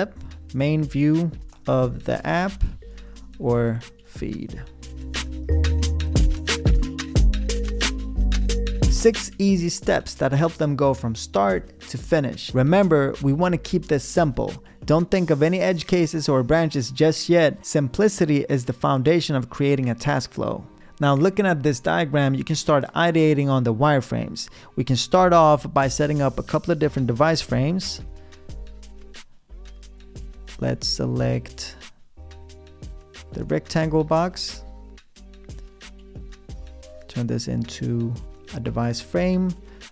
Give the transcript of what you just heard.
main view of the app, or feed. 6 easy steps that help them go from start to finish. Remember, we want to keep this simple. Don't think of any edge cases or branches just yet. Simplicity is the foundation of creating a task flow. Now, looking at this diagram, you can start ideating on the wireframes. We can start off by setting up a couple of different device frames. Let's select the rectangle box. Turn this into a device frame.